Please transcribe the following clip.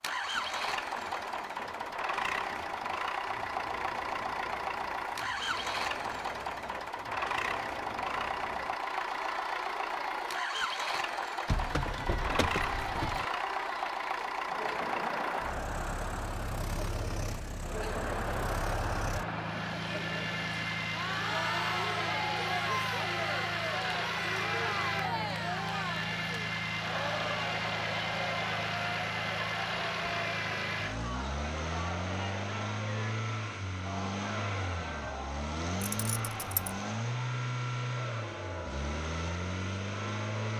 (no speech)